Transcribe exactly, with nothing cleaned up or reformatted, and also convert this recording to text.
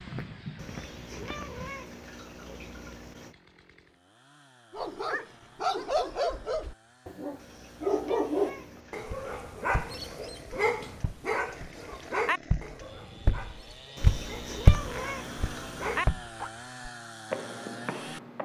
(no speech)